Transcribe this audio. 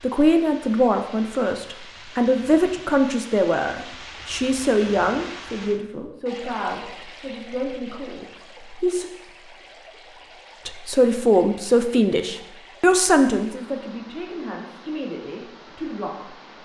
The queen and the dwarf went first, and a vivid contrast they were. She so young, so beautiful, so proud, so drunken cool. He's so deformed, so fiendish. Your sentence is that to be taken hence immediately to the block.